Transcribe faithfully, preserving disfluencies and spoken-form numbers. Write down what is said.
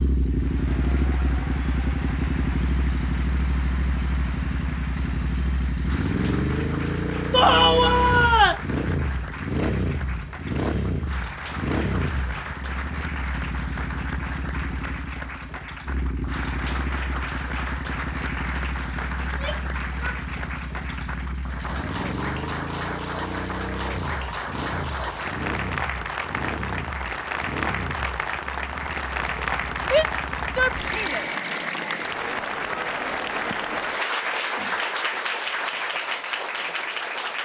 Boa! mister Peanut.